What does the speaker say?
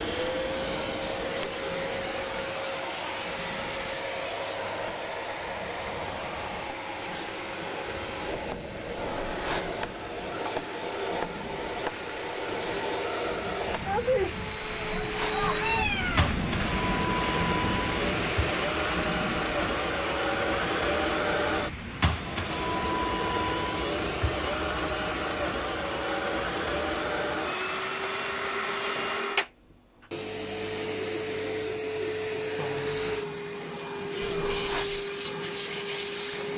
(no speech)